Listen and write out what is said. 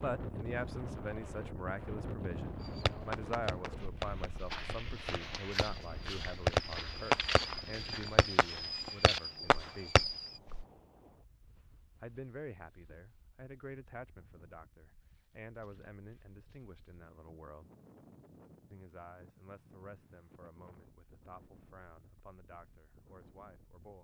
But, in the absence of any such miraculous provision, my desire was to apply myself to some pursuit that would not lie too heavily upon the purse, and to do my duty in whatever it might be. I had been very happy there. I had a great attachment for the doctor, and I was eminent and distinguished in that little world. His eyes, and lest to rest them for a moment with a thoughtful frown upon the doctor, or his wife, or boy.